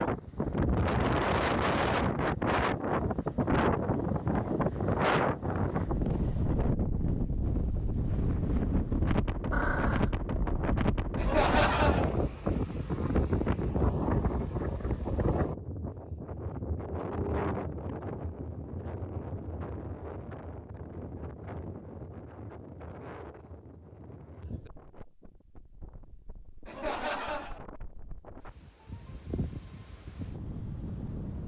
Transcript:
(no speech)